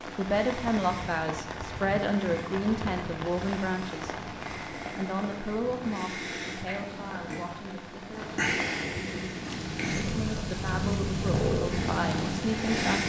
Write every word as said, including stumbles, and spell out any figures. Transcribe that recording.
The bed of hemlock boughs spread under a green tent of woven branches, and on the pillow of moss a pale child watching the flicker of the flames, listening to the babble of the brook close by, or sneaking fast